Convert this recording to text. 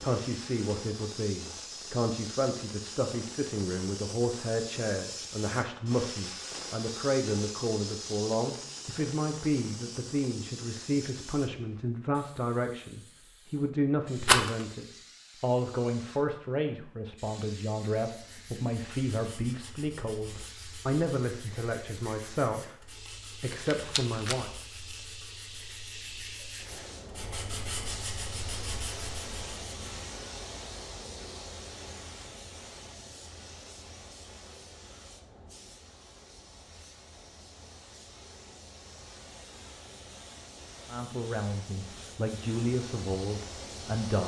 Can't you see what it would be? Can't you fancy the stuffy sitting room with the horsehair chairs and the hashed mutton and the cradle in the corner before long? If it might be that the fiend should receive his punishment in that direction, he would do nothing to prevent it. All's going first rate, responded Jondrette, but my feet are beastly cold. I never listen to lectures myself, except from my wife. Ample round me, like Julius of old, and died.